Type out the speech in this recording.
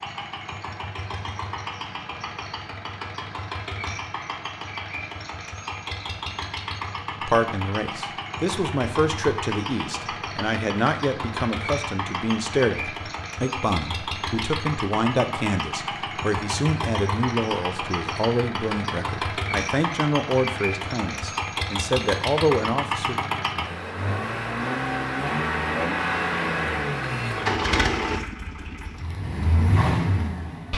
Park in the race. This was my first trip to the east, and I had not yet become accustomed to being stared at. Ike Bonney, who took him to Wyandotte, Kansas, where he soon added new laurels to his already brilliant record. I thanked General Ord for his kindness, and said that although an officer